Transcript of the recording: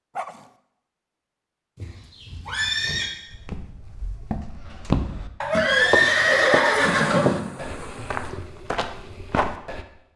(no speech)